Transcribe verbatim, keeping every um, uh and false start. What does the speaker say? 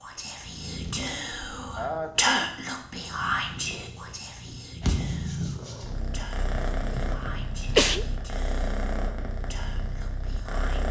Whatever you do, uh, don't look behind you. Whatever you do, don't look behind you.